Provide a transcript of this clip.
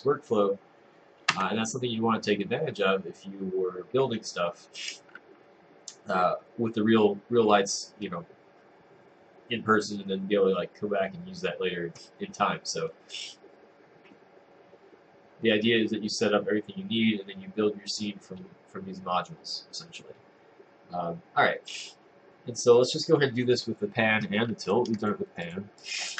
workflow, and that's something you want to take advantage of if you were building stuff with the real lights, you know, in person, and then be able to like go back and use that later in time. So the idea is that you set up everything you need, and then you build your scene from these modules, essentially. Alright, and so let's just go ahead and do this with the pan and the tilt. We've done it with pan.